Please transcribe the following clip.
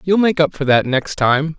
You'll make up for that next time.